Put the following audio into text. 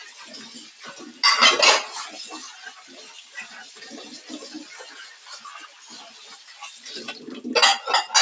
(no speech)